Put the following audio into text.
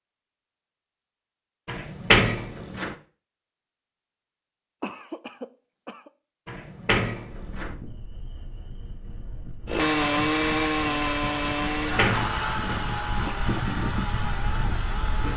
(no speech)